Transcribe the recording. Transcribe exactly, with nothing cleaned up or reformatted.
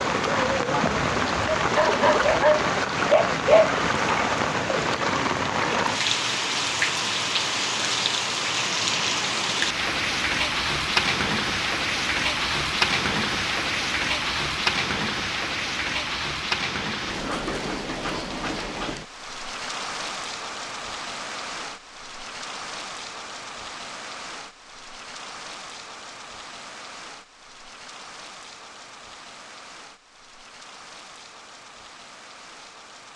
(no speech)